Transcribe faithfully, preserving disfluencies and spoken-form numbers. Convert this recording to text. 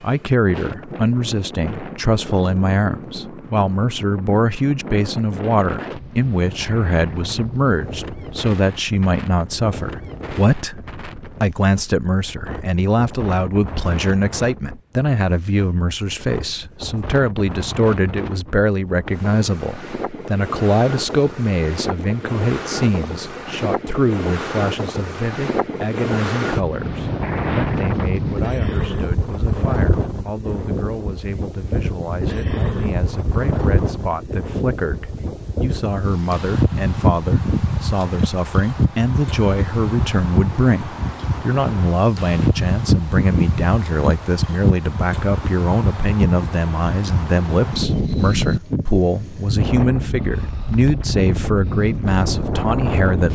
I carried her, unresisting, trustful in my arms, while Mercer bore a huge basin of water, in which her head was submerged, so that she might not suffer. "What?" I glanced at Mercer, and he laughed aloud with pleasure and excitement. Then I had a view of Mercer's face, so terribly distorted it was barely recognizable. Then a kaleidoscope maze of inchoate scenes shot through with flashes of vivid, agonizing colors. Then they made what I understood was a fire, although the girl was able to visualize it only as a bright red spot that flickered. You saw her mother and father, saw their suffering, and the joy her return would bring. You're not in love by any chance, and bringing me down here like this merely to back up your own opinion of them eyes and them lips? Mercer Poole was a human figure, nude save for a great mass of tawny hair that